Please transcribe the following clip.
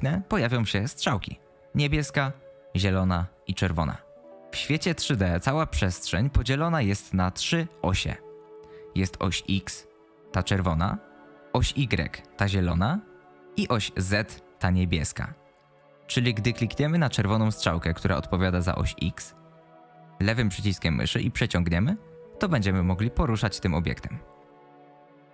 błękitne pojawią się strzałki. Niebieska, zielona i czerwona. W świecie 3D cała przestrzeń podzielona jest na 3 osie. Jest oś X, ta czerwona, oś Y, ta zielona i oś Z, ta niebieska. Czyli gdy klikniemy na czerwoną strzałkę, która odpowiada za oś X, lewym przyciskiem myszy i przeciągniemy, to będziemy mogli poruszać tym obiektem.